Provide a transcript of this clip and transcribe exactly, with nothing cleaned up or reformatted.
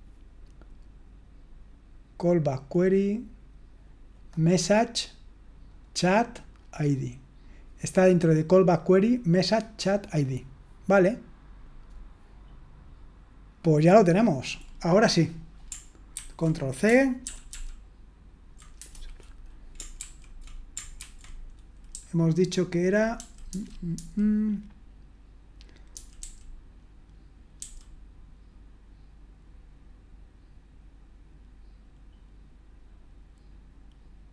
callback query, message, chat, I D. Está dentro de callback query, message, chat, I D. Vale. Pues ya lo tenemos. Ahora sí. Control C. Hemos dicho que era...